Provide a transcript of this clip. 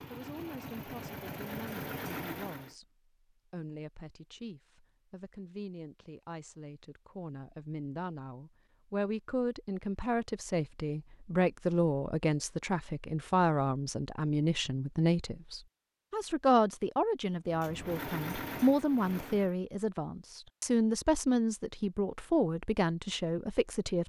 It was almost impossible to remember who he was. Only a petty chief of a conveniently isolated corner of Mindanao, where we could, in comparative safety, break the law against the traffic in firearms and ammunition with the natives. As regards the origin of the Irish wolfhound, more than one theory is advanced. Soon the specimens that he brought forward began to show a fixity of